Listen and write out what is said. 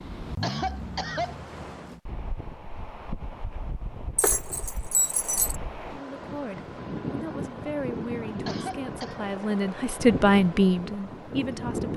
That was very weary to our scant supply of linen. I stood by and beamed, and even tossed a